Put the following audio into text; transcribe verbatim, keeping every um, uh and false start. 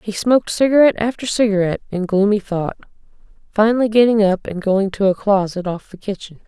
He smoked cigarette after cigarette in gloomy thought, finally getting up and going to a closet off the kitchen.